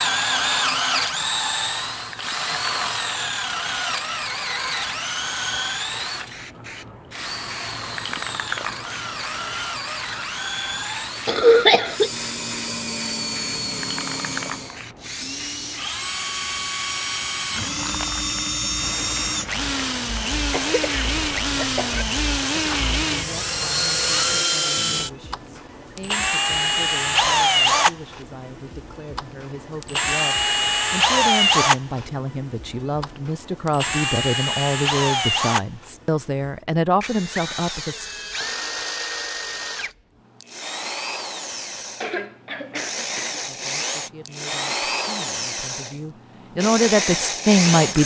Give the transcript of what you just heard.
Who declared to her his hopeless love, and she had answered him by telling him that she loved Mr. Crosby better than all the world besides. Bill's there, and had offered himself up as a... she had made a point of view in order that this thing might be